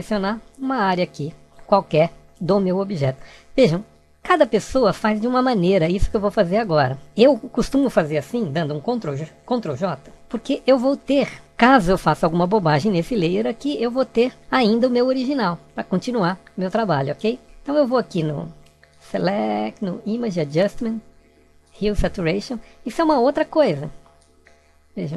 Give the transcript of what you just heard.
selecionar uma área aqui, qualquer, do meu objeto. Vejam, cada pessoa faz de uma maneira, isso que eu vou fazer agora. Eu costumo fazer assim, dando um Ctrl J, porque eu vou ter, caso eu faça alguma bobagem nesse layer aqui, eu vou ter ainda o meu original, para continuar o meu trabalho, ok? Então eu vou aqui no Select, no Image Adjustment, Hue Saturation. Isso é uma outra coisa. Vejam,